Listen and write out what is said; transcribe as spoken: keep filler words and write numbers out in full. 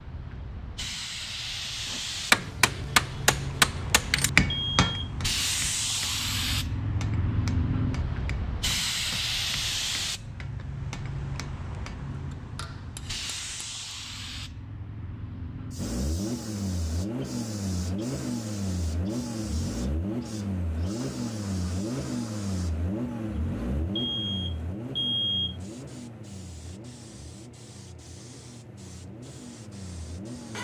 (no speech)